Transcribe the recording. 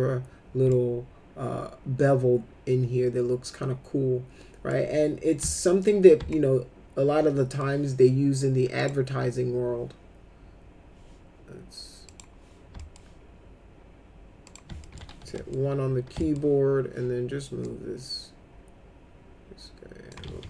little bevel in here that looks kind of cool, right? And it's something that, you know, a lot of the times they use in the advertising world. Let's hit 1 on the keyboard and then just move this guy a little